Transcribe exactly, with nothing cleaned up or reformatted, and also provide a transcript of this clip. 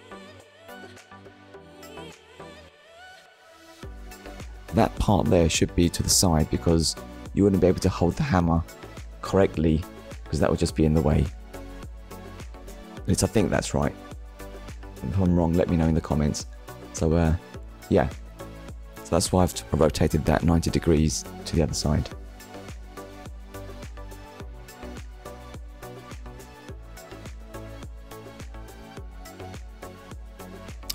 That part there should be to the side because you wouldn't be able to hold the hammer correctly because that would just be in the way. At least I think that's right. If I'm wrong, let me know in the comments. So uh, yeah, so that's why I've rotated that ninety degrees to the other side.